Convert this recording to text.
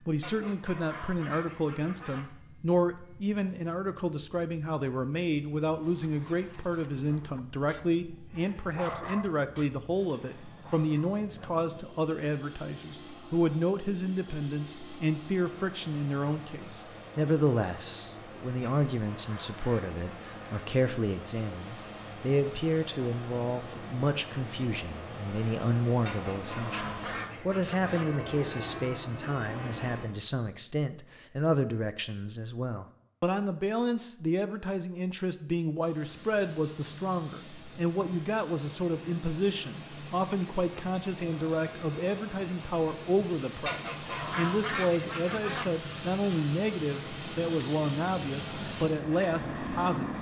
but he certainly could not print an article against them, nor even an article describing how they were made without losing a great part of his income directly and perhaps indirectly the whole of it from the annoyance caused to other advertisers who would note his independence and fear friction in their own case. Nevertheless, when the arguments in support of it are carefully examined, they appear to involve much confusion and many unwarrantable assumptions. What has happened in the case of space and time has happened to some extent in other directions as well. But on the balance, the advertising interest being wider spread was the stronger, and what you got was a sort of imposition, often quite conscious and direct, of advertising power over the press. And this was, as I have said, not only negative, that was long obvious, but at last positive.